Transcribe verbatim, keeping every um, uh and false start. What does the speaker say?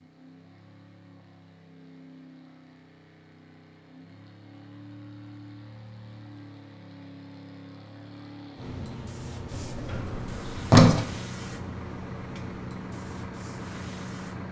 (no speech)